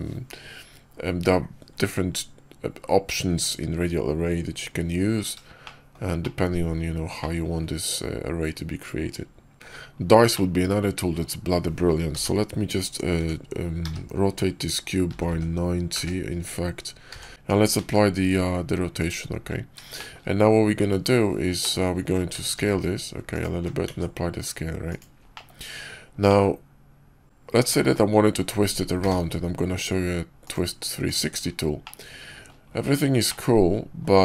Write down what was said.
there are different options in radial array that you can use, and depending on how you want this array to be created. Dice would be another tool that's bloody brilliant. So let me just rotate this cube by 90, in fact, and let's apply the rotation. Okay, and now what we're gonna do is we're going to scale this, okay, a little bit, and apply the scale. Right now, let's say that I wanted to twist it around, and I'm gonna show you a twist 360 tool. Everything is cool, but